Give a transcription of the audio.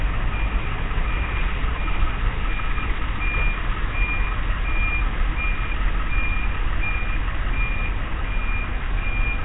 (no speech)